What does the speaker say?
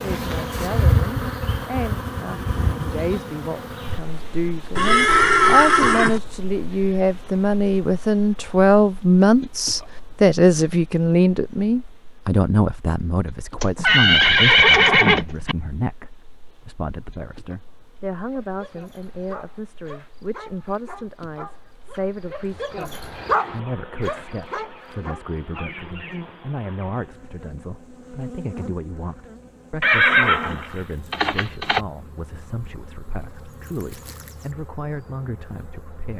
And Jaysby, what comes due for him. I can manage to let you have the money within 12 months. That is, if you can lend it me. I don't know if that motive is quite strong enough to justify risking her neck, responded the barrister. There hung about him an air of mystery, which in Protestant eyes savoured of priestcraft. I never could sketch, said Miss Greaves regretfully, and I have no arts, Mr. Denzil, but I think I can do what you want. Breakfast served in the servant's spacious hall was a sumptuous repast, truly, and required longer time to prepare.